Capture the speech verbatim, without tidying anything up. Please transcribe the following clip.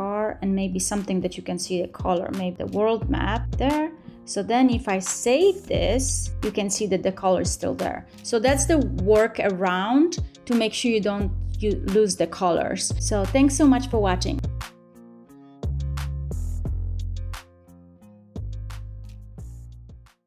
and maybe something that you can see the color, maybe the world map there. So then if I save this, you can see that the color is still there. So that's the workaround to make sure you don't you lose the colors. So thanks so much for watching.